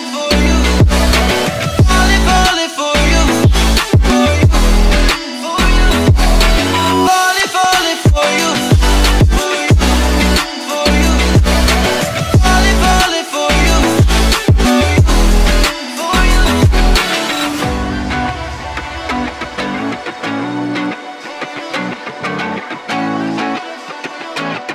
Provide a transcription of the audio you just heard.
(no speech)